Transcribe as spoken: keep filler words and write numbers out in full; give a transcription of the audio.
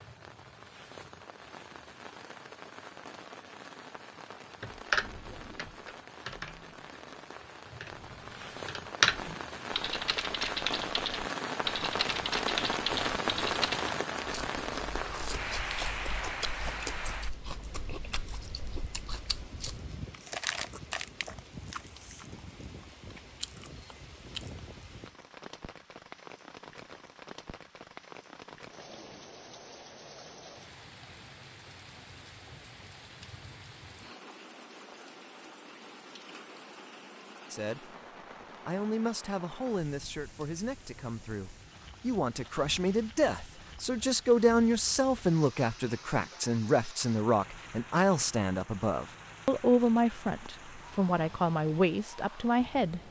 Said, I only must have a hole in this shirt for his neck to come through. You want to crush me to death, so just go down yourself and look after the cracks and rifts in the rock, and I'll stand up above. All over my front, from what I call my waist up to my head.